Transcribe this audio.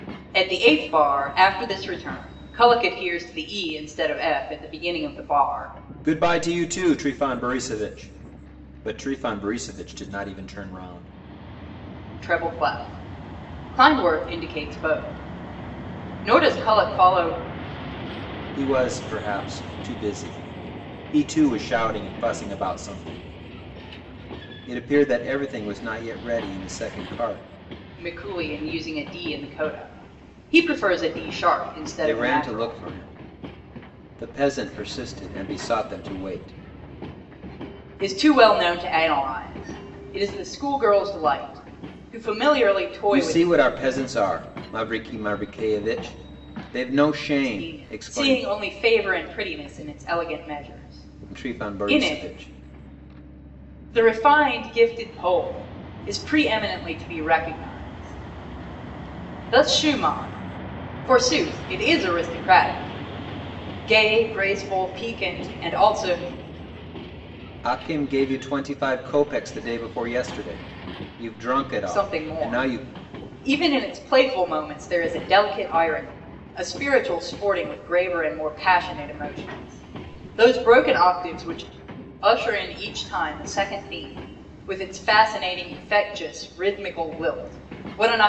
At the 8th bar, after this return, Kullak adheres to the E instead of F at the beginning of the bar. Goodbye to you too, Trifon Borisovich. But Trifon Borisovich did not even turn round. Treble clef. Klindworth indicates both. Nor does Kullak follow. He was, perhaps, too busy. He too was shouting and fussing about something. It appeared that everything was not yet ready in the second part. Mikulian using a D in the coda. He prefers a D sharp instead of an. They ran to look for him. The peasant persisted and besought them to wait. Is too well known to analyze. It is the schoolgirl's delight, who familiarly toy with. You see what our peasants are, Mavriki Mavrikeyevich. They've no shame, seeing only favor and prettiness in its elegant measures. Trifon Borisovich. The refined, gifted Pole is preeminently to be recognized. Thus Schumann. Forsooth, it is aristocratic. Gay, graceful, piquant, and also... Akim gave you 25 kopecks the day before yesterday. You've drunk it all. Something more. And now you... Even in its playful moments, there is a delicate irony, a spiritual sporting with graver and more passionate emotions. Those broken octaves which usher in each time the second theme, with its fascinating, infectious, rhythmical lilt. What an